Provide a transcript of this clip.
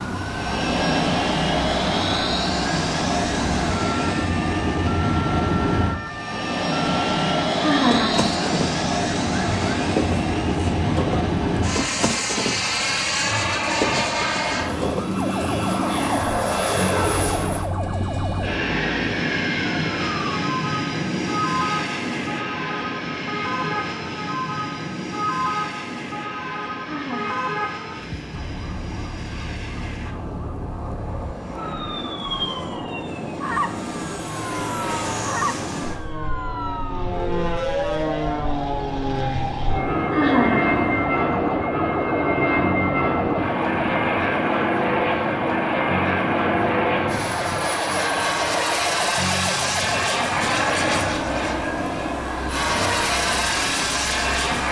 (no speech)